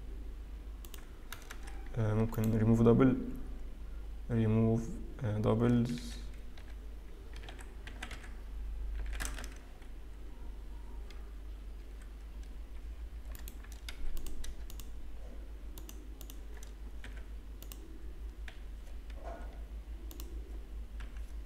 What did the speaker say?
ممكن ريموف دبلز